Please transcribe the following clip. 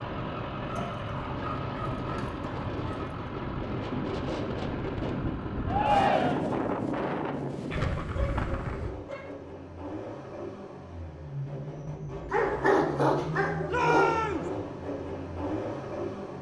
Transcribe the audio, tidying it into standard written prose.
(no speech)